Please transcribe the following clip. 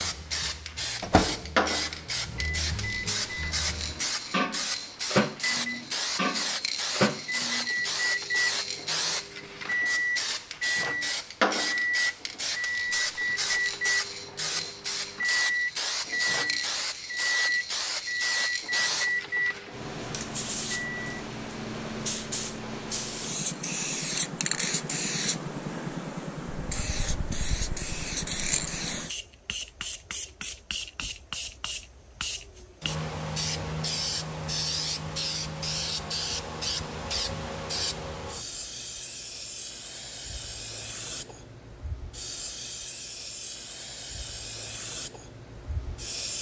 (no speech)